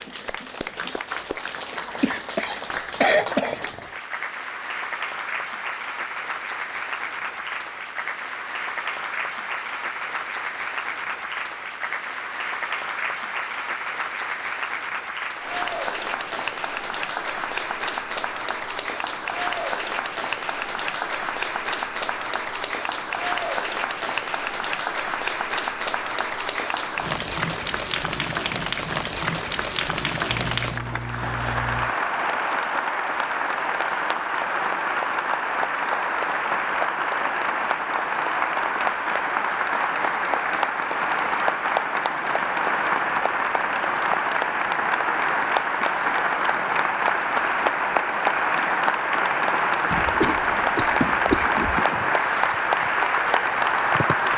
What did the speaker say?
(no speech)